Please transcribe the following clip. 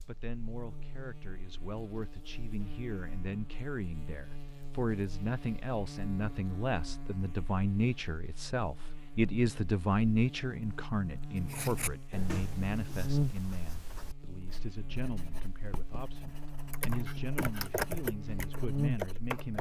But then moral character is well worth achieving here and then carrying there, for it is nothing else and nothing less than the divine nature itself. It is the divine nature incarnate, incorporate, and made manifest in man. The least is a gentleman compared with obstinate, and his gentlemanly feelings and his good manners make him